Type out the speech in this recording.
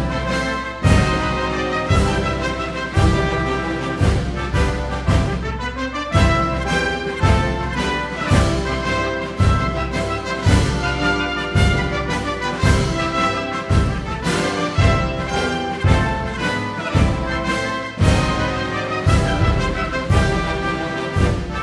(no speech)